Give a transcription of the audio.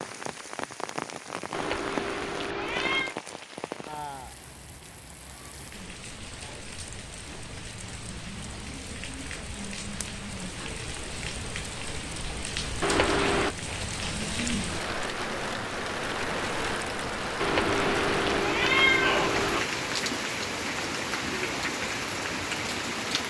(no speech)